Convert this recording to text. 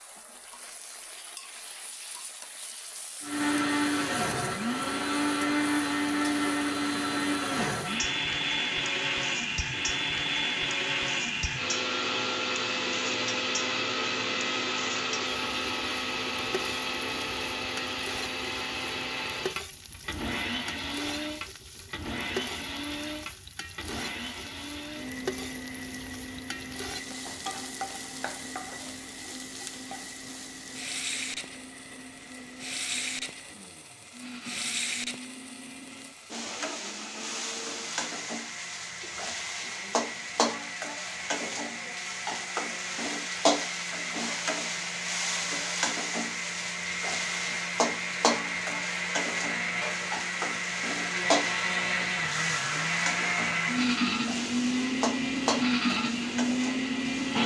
(no speech)